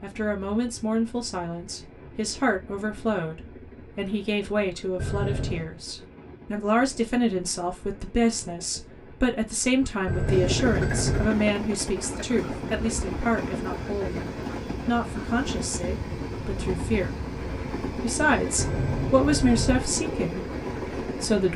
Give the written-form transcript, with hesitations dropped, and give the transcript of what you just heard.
After a moment's mournful silence, his heart overflowed, and he gave way to a flood of tears. Danglars defended himself with the baseness, but at the same time with the assurance of a man who speaks the truth, at least in part, if not wholly, not for conscience' sake, but through fear. Besides, what was Morcerf seeking? So the